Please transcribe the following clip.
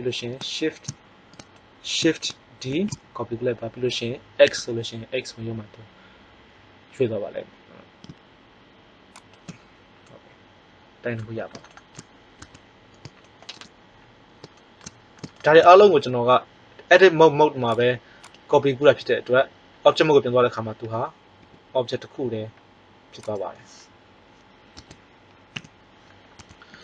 solution shift D copy လိုက်ပါပြီးလို့ရှိရင် x solution x ကိုရုံးမှာတော့ရွှေ့သွားပါလိမ့်တိုင်းလို့ရပါဒါတွေအားလုံးကိုကျွန်တော်က edit mode မှာပဲ copy ကူးလိုက်ဖြစ်တဲ့အတွက် object mode ကိုပြန်သွားတဲ့အခါမှာသူဟာ object တစ်ခုတည်းဖြစ်သွားပါတယ်